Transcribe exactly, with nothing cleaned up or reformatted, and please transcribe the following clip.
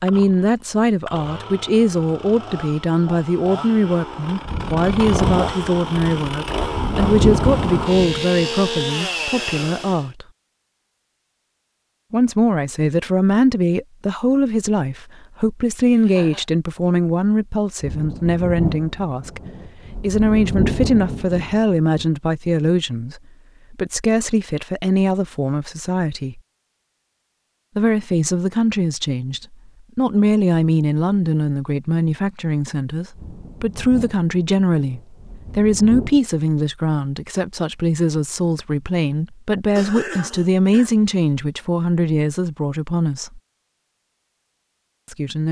I mean that side of art which is or ought to be done by the ordinary workman while he is about his ordinary work, and which has got to be called very properly popular art. Once more I say that for a man to be, the whole of his life, hopelessly engaged in performing one repulsive and never-ending task, is an arrangement fit enough for the hell imagined by theologians, but scarcely fit for any other form of society. The very face of the country has changed. Not merely, I mean, in London and the great manufacturing centres, but through the country generally. There is no piece of English ground, except such places as Salisbury Plain, but bears witness to the amazing change which four hundred years has brought upon us.